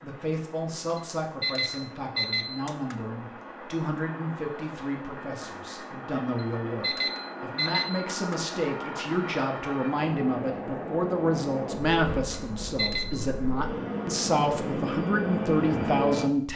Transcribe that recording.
The faithful, self-sacrificing faculty, now numbering 253 professors, have done the real work. If Matt makes a mistake, it's your job to remind him of it before the results manifest themselves, is it not? South of 130,000